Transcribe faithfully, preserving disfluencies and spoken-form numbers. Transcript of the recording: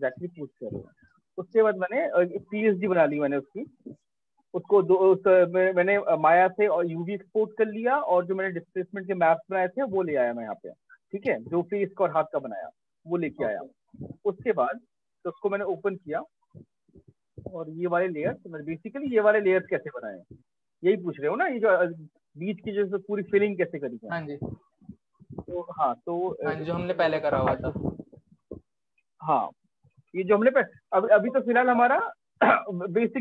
Exactly पूछ करो। उसके बाद मैंने पीएचडी बना ली मैंने उसकी, उसको दो उस, मैंने माया से और यूवी एक्सपोर्ट कर लिया और जो मैंने डिस्प्लेसमेंट के मैप्स बनाए थे वो ले आया मैं यहाँ पे, ठीक है, जो फेस का और हाथ का बनाया वो लेके आया। उसके बाद तो उसको मैंने ओपन किया और ये वाले लेयर्स, बेसिकली ये वाले लेयर्स कैसे बनाए यही पूछ रहे हो ना, ये जो बीच की जो पूरी फिलिंग कैसे करी है। हाँ जी। तो हाँ तो हाँ जो हमने पहले करा हुआ था। हाँ ये जो हमने अब अभी तो फिलहाल हमारा बेसिक